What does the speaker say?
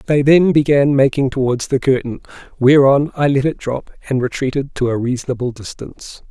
They then began making towards the curtain, whereon I let it drop and retreated to a reasonable distance.